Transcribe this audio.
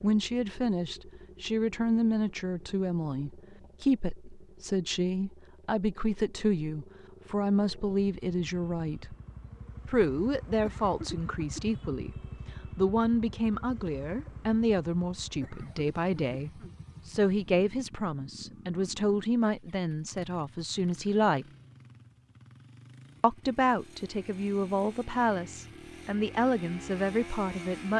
When she had finished, she returned the miniature to Emily. "Keep it," said she. "I bequeath it to you, for I must believe it is your right." True, their faults increased equally. The one became uglier, and the other more stupid, day by day. So he gave his promise, and was told he might then set off as soon as he liked. Walked about to take a view of all the palace, and the elegance of every part of it much